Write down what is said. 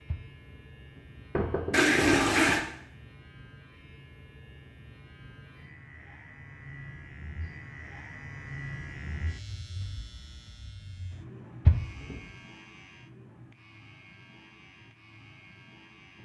(no speech)